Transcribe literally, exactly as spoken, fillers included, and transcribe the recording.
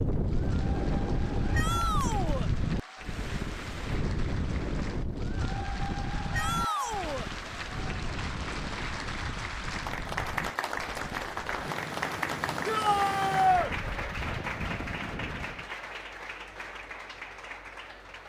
(no speech)